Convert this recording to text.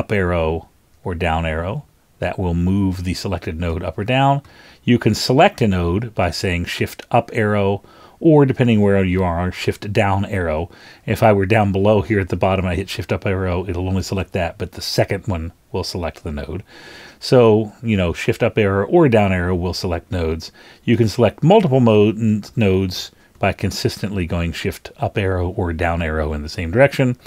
up arrow or down arrow that will move the selected node up or down. You can select a node by saying Shift up arrow, or depending where you are, Shift down arrow. If I were down below here at the bottom, I hit Shift up arrow, it'll only select that, but the second one will select the node. So, you know, Shift up arrow or down arrow will select nodes. You can select multiple nodes by consistently going Shift up arrow or down arrow in the same direction.